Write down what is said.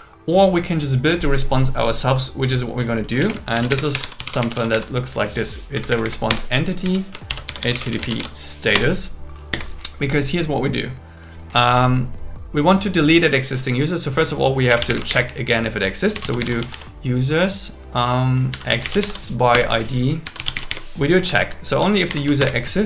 Or we can just build the response ourselves, which is what we're going to do. And this is something that looks like this. It's a response entity, HTTP status, because here's what we do. We want to delete an existing user. So first of all, we have to check again if it exists. So we do users exists by ID. We do a check. So only if the user exists,